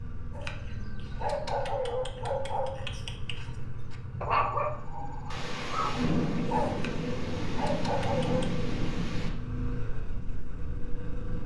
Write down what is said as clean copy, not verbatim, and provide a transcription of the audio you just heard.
(no speech)